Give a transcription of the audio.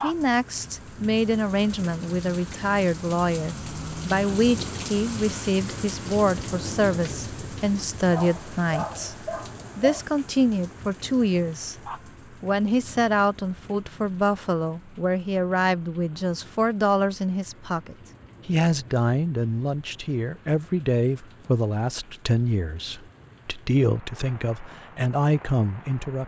He next made an arrangement with a retired lawyer, by which he received his board for service, and studied nights. This continued for 2 years, when he set out on foot for Buffalo, where he arrived with just $4 in his pocket. He has dined and lunched here every day for the last 10 years. To think of, and I come interrupting.